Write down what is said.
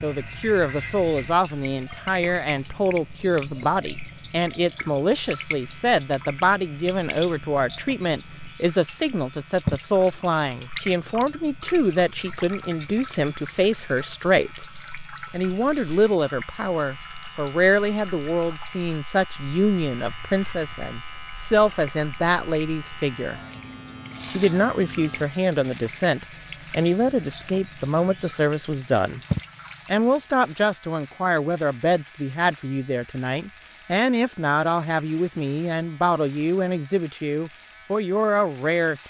So the cure of the soul is often the entire and total cure of the body. And it's maliciously said that the body given over to our treatment is a signal to set the soul flying. She informed me, too, that she couldn't induce him to face her straight. And he wondered little at her power, for rarely had the world seen such union of princess and sylph as in that lady's figure. She did not refuse her hand on the descent, and he let it escape the moment the service was done. "And we'll stop just to inquire whether a bed's to be had for you there tonight, and if not, I'll have you with me, and bottle you, and exhibit you, for you're a rare